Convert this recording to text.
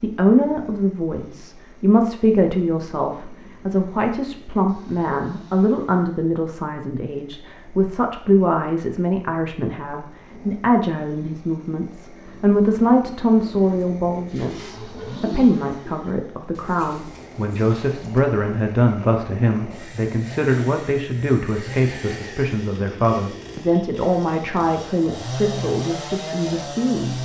The owner of the voice, you must figure to yourself as a whitish plump man, a little under the middle size and age, with such blue eyes as many Irishmen have, and agile in his movements, and with a slight tonsorial baldness. A penny might cover it of the crown. When Joseph's brethren had done thus to him, they considered what they should do to escape the suspicions of their father. Presented all my tri-clinic crystals as systems of theory.